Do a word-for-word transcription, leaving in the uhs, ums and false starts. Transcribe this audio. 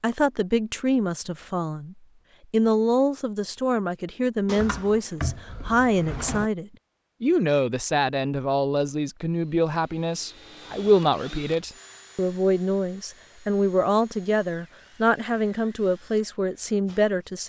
I thought the big tree must have fallen. In the lulls of the storm I could hear the men's voices, high and excited. You know the sad end of all Leslie's connubial happiness. I will not repeat it. To avoid noise, and we were all together, not having come to a place where it seemed better to